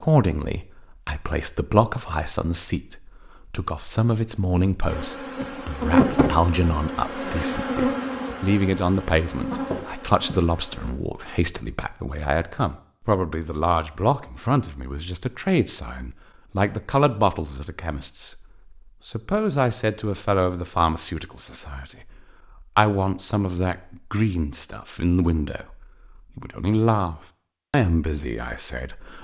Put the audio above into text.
Accordingly, I placed the block of ice on the seat, took off some of its mooring posts, and wrapped Algernon up decently. Leaving it on the pavement, I clutched the lobster and walked hastily back the way I had come. Probably the large block in front of me was just a trade sign, like the coloured bottles at a chemist's. Suppose I said to a fellow of the Pharmaceutical Society, "I want some of that green stuff in the window." He would only laugh. "I am busy," I said.